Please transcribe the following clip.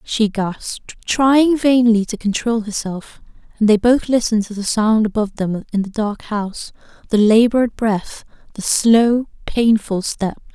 she gasped, trying vainly to control herself, and they both listened to the sound above them in the dark house, the laboured breath, the slow, painful step.